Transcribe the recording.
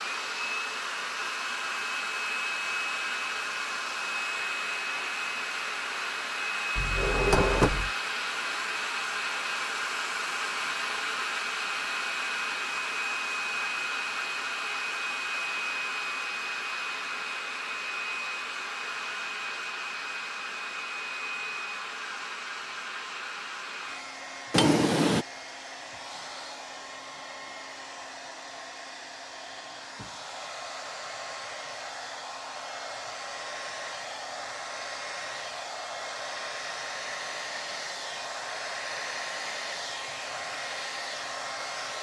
(no speech)